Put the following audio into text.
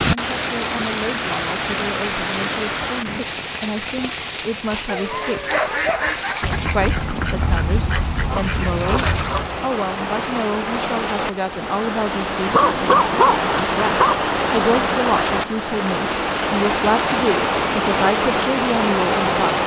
on a lake one optical exponential change, and I think it must have a stick. Right, said Sanders. And tomorrow? Oh well, by tomorrow we shall have forgotten all about these beautiful things. I go to the lodge as you told me, and was glad to do it, because I could hear the animal in the house.